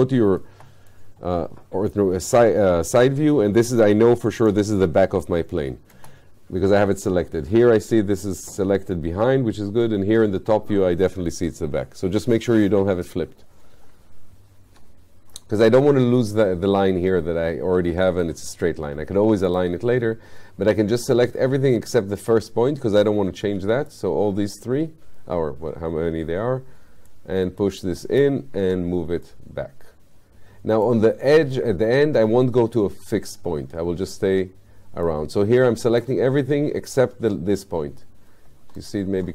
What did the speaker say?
to your side view, and this is, I know for sure this is the back of my plane because I have it selected. Here I see this is selected behind, which is good, and here in the top view I definitely see it's the back. So just make sure you don't have it flipped, because I don't want to lose the line here that I already have, and it's a straight line. I can always align it later, but I can just select everything except the first point because I don't want to change that. So all these three, or how many they are, and push this in and move it back. Now on the edge at the end, I won't go to a fixed point. I will just stay around. So here I'm selecting everything except this point. You see it maybe